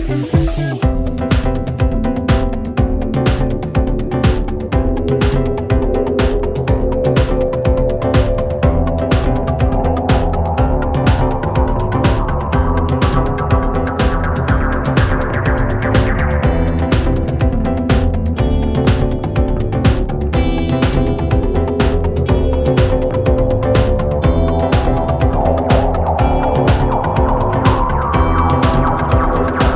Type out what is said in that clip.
(no speech)